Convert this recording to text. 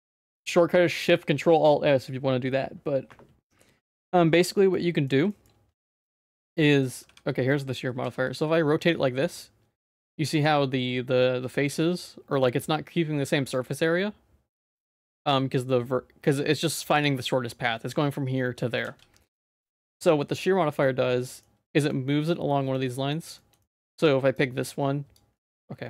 Shortcut is Shift Control Alt S if you want to do that. But basically what you can do is, okay, here's the shear modifier. So if I rotate it like this, you see how the faces, or like it's not keeping the same surface area, because it's just finding the shortest path. It's going from here to there. So what the shear modifier does is it moves it along one of these lines. So if I pick this one, okay,